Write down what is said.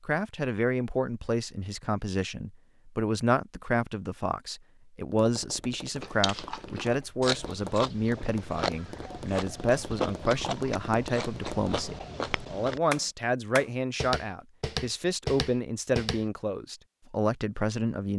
Craft had a very important place in his composition, but it was not the craft of the fox. It was a species of craft which at its worst was above mere pettifogging, and at its best was unquestionably a high type of diplomacy. All at once, Tad's right hand shot out, his fist open instead of being closed. Elected President of the